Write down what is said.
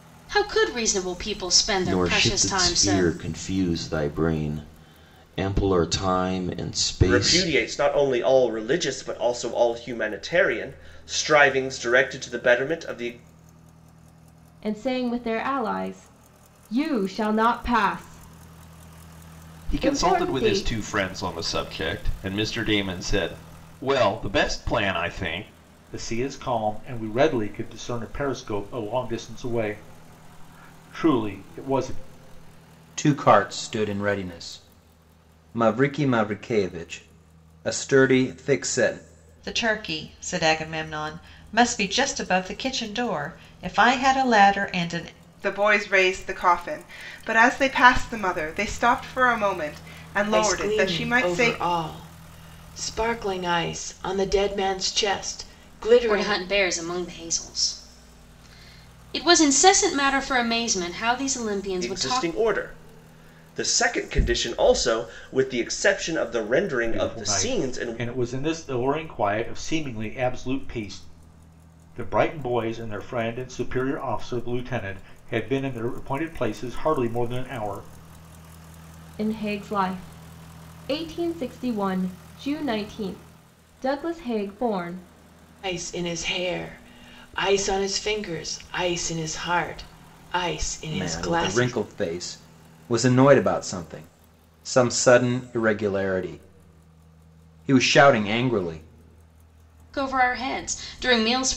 How could reasonable people spend their precious time so? Nor shifted sphere confuse thy brain. Ample are time and space. Repudiates not only all religious, but also all humanitarian strivings directed to the betterment of the... And saying with their allies, "You shall not pass." He consulted with his two friends on the subject, and Mr. Damon said, "Well, the best plan, I think." The sea is calm, and we readily could discern a periscope a long distance away. Truly, it was... 2 carts stood in readiness. Mavriki Mavrikevich, a sturdy, thick-set... "The turkey," said Agamemnon, "must be just above the kitchen door. If I had a ladder and an..." The boys raised the coffin, but as they passed the mother, they stopped for a moment and lowered it that she might say... all. Sparkling ice on the dead man's chest, glittering... Or to hunt bears among the hazels. It was incessant matter for amazement how these Olympians would talk... Existing order. The second condition also, with the exception of the rendering of the scenes... And it was in this alluring quiet of seemingly absolute peace. The Brighton boys and their friend and superior officer, the lieutenant, had been in their appointed places hardly more than an hour. In Haig's life. 1861, June 19th. Douglas Haig born. Ice in his hair, ice on his fingers, ice in his heart, ice in his glasses. The wrinkled face was annoyed about something, some sudden irregularity. He was shouting angrily. Over our heads during meals